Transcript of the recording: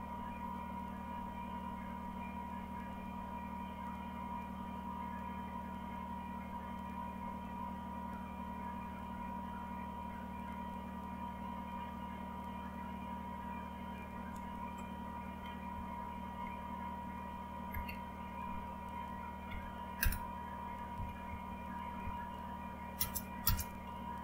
(no speech)